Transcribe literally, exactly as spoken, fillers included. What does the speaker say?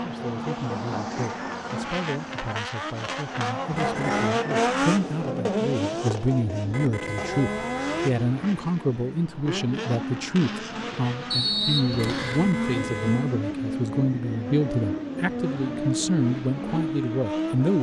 In spite of occupants of Fire turned out that Wade was bringing him nearer to the truth. He had an unconquerable intuition that the truth of at any rate one phase of the Margaret case was going to be revealed to them. Actively concerned, went quietly to work, and though